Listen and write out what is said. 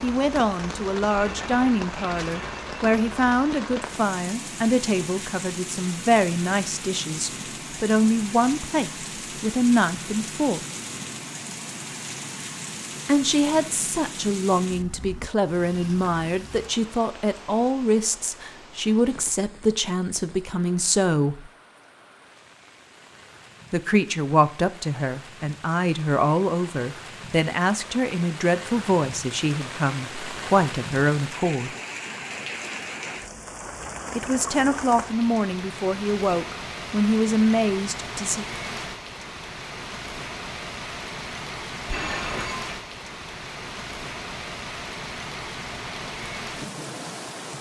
He went on to a large dining parlour, where he found a good fire and a table covered with some very nice dishes, but only one plate with a knife and fork. And she had such a longing to be clever and admired that she thought at all risks she would accept the chance of becoming so. The creature walked up to her and eyed her all over, then asked her in a dreadful voice if she had come, quite of her own accord. It was 10 o'clock in the morning before he awoke, when he was amazed to see...